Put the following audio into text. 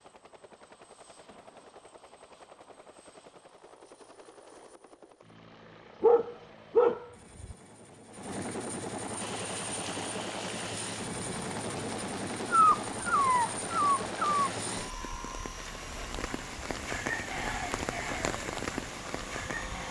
(no speech)